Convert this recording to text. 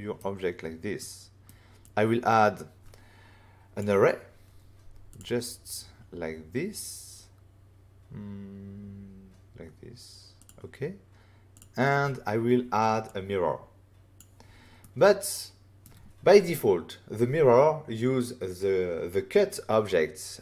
your object like this. I will add an array just like this, okay, and I will add a mirror. But by default, the mirror use the cut object